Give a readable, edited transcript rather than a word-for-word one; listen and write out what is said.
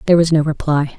There was no reply.